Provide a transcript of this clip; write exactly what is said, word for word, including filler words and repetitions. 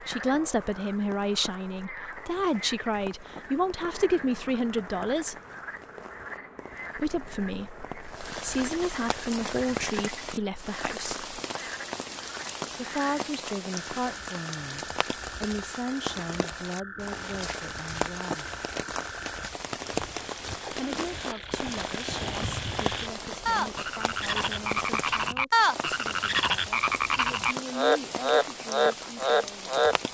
She glanced up at him, her eyes shining. "Dad," she cried, "you won't have to give me three hundred dollars. Wait up for me." Seizing his hat from the hall tree, he left the house. The fog was driven apart for a moment, and the sun shone a blood-red welter on the water. "Can I do yourself two lovers?" she asked, lifting up his chin with the frank eyes of an innocent child. She looked at his mother, who had been in nearly every degree of equal age.